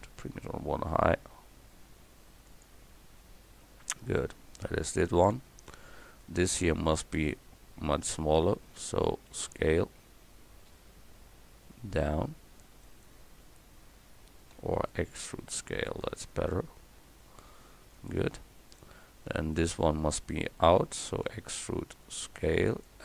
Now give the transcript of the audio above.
bring it on one high. Good. That is that one. This here must be much smaller, so scale down, or extrude scale, that's better. Good. And this one must be out, so extrude scale